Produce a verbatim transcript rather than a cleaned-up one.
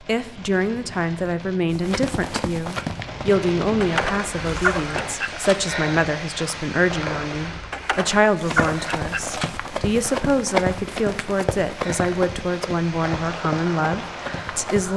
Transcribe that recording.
If, during the time that I've remained indifferent to you, yielding only a passive obedience, such as my mother has just been urging on you, a child were born to us, do you suppose that I could feel towards it as I would towards one born of our common love? Is